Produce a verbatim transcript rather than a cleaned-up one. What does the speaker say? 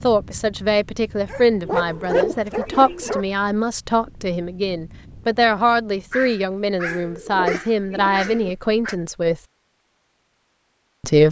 Thorpe is such a very particular friend of my brother's that if he talks to me I must talk to him again, but there are hardly three young men in the room besides him that I have any acquaintance with.